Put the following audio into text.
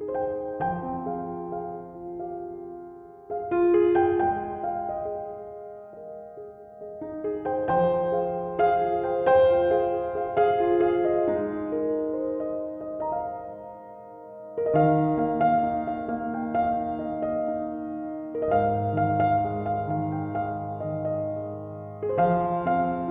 (no speech)